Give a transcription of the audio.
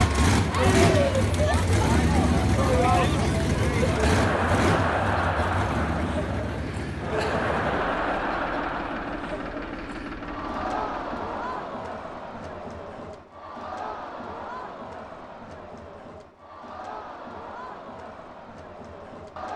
(no speech)